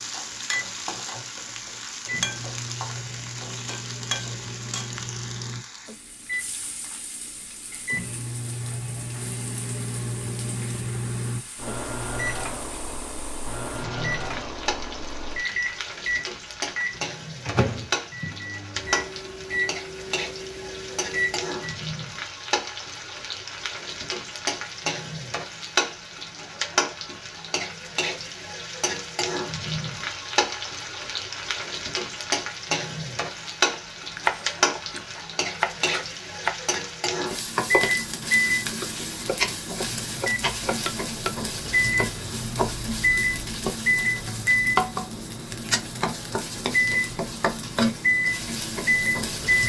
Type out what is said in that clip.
(no speech)